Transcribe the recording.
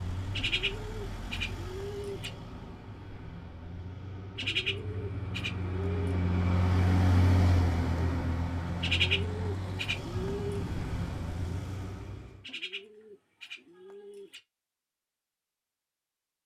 (no speech)